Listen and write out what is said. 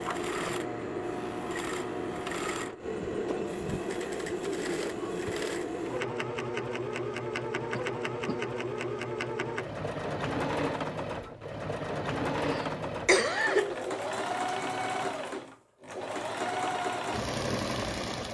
(no speech)